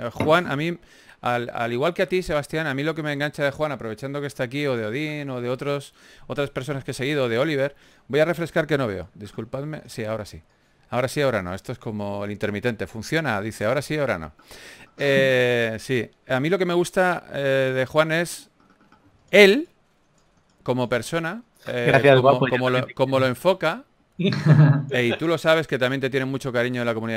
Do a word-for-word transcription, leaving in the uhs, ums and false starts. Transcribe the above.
Juan, a mí, al, al igual que a ti, Sebastián, a mí lo que me engancha de Juan, aprovechando que está aquí, o de Odín, o de otros otras personas que he seguido, o de Oliver, voy a refrescar que no veo. Disculpadme. Sí, ahora sí. Ahora sí, ahora no. Esto es como el intermitente. Funciona, dice, ahora sí, ahora no. Eh, sí, a mí lo que me gusta eh, de Juan es él, como persona, eh, Gracias, como, guapo, como, lo, como lo enfoca, y tú lo sabes que también te tienen mucho cariño en la comunidad.